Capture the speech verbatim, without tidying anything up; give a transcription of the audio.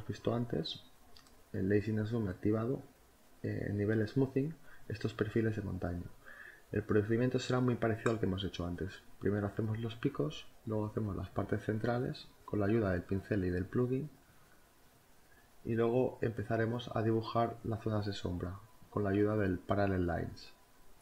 visto antes, el Laziness Zoom activado eh, en nivel Smoothing estos perfiles de montaña. El procedimiento será muy parecido al que hemos hecho antes. Primero hacemos los picos, luego hacemos las partes centrales con la ayuda del pincel y del plugin, y luego empezaremos a dibujar las zonas de sombra con la ayuda del Parallel Lines.